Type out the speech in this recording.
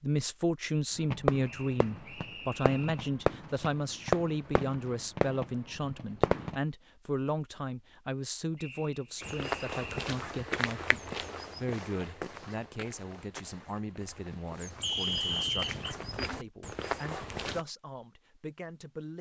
The misfortune seemed to me a dream, but I imagined that I must surely be under a spell of enchantment, and for a long time I was so devoid of strength that I could not get to my feet. Very good. In that case, I will get you some army biscuit and water, according to instructions. The table, and thus armed, began to belabor